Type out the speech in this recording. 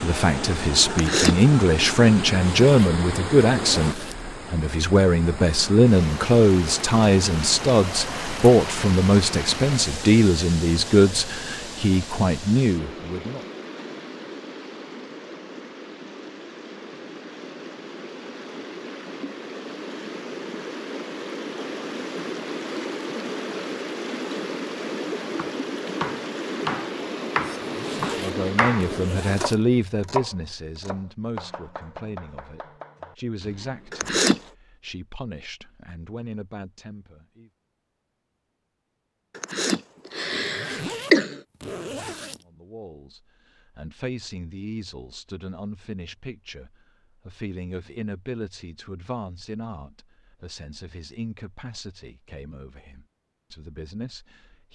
The fact of his speaking English, French and German with a good accent, and of his wearing the best linen, clothes, ties and studs bought from the most expensive dealers in these goods, he quite knew would not. Although many of them had to leave their businesses and most were complaining of it, she was exacting. She punished, and when in a bad temper... on the walls, and facing the easel stood an unfinished picture, a feeling of inability to advance in art, a sense of his incapacity came over him. To the business,